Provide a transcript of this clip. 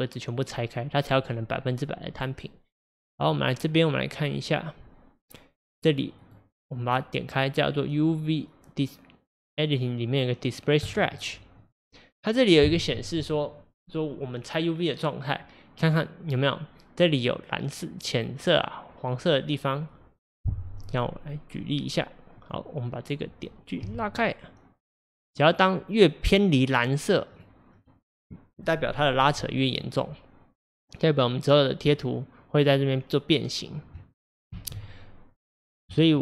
盒子全部拆开，它才有可能100%的摊平。好，我们来这边，我们来看一下，这里我们把它点开，叫做 UV Editing 里面有个 Display Stretch， 它这里有一个显示说我们拆 UV 的状态，看看有没有，这里有蓝色、浅色啊、黄色的地方。让我来举例一下，好，我们把这个点距拉开，只要当越偏离蓝色，代表它的拉扯越严重，代表我们之后的贴图会在这边做变形。所以